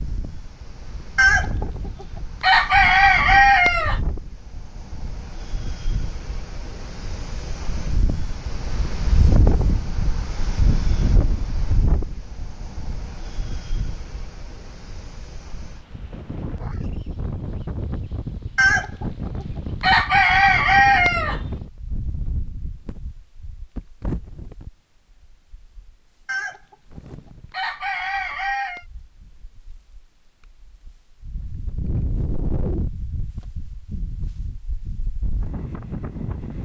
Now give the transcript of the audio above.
(no speech)